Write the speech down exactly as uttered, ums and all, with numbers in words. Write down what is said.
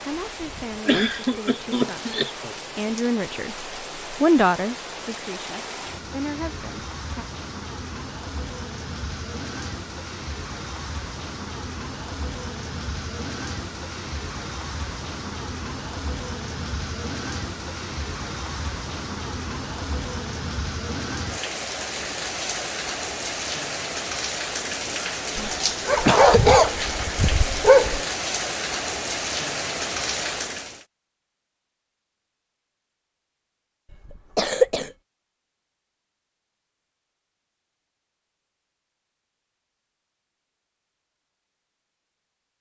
I want my family to consist of two sons, Andrew and Richard. One daughter, Lucretia, and her husband, Captain.